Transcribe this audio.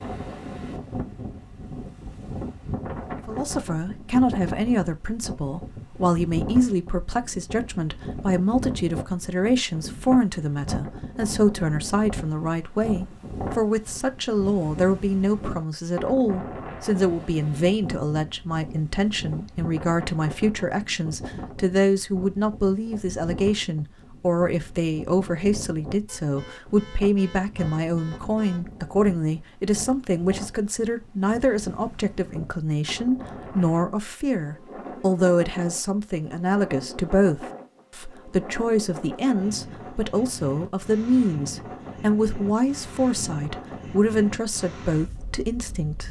A philosopher cannot have any other principle, while he may easily perplex his judgment by a multitude of considerations foreign to the matter, and so turn aside from the right way. For with such a law there would be no promises at all, since it would be in vain to allege my intention in regard to my future actions to those who would not believe this allegation, or if they over hastily did so, would pay me back in my own coin. Accordingly, it is something which is considered neither as an object of inclination nor of fear, although it has something analogous to both, the choice of the ends, but also of the means, and with wise foresight would have entrusted both to instinct.